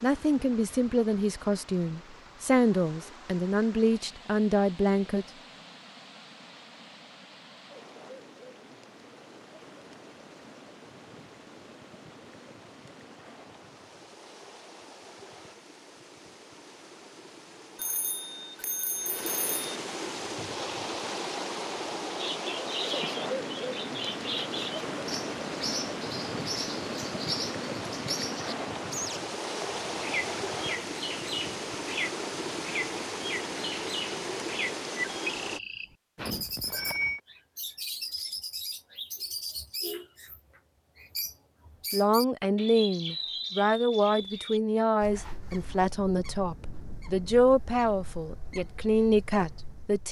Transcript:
Nothing can be simpler than his costume, sandals and an unbleached, undyed blanket. Long and lean, rather wide between the eyes and flat on the top. The jaw powerful, yet cleanly cut. The